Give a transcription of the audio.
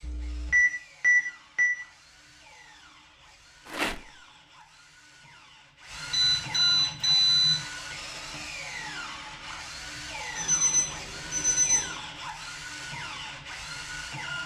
(no speech)